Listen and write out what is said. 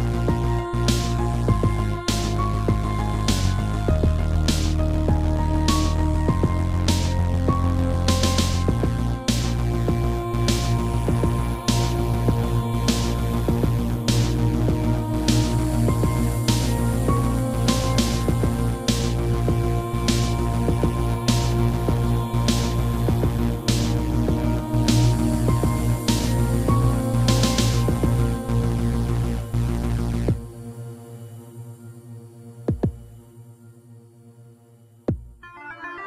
(no speech)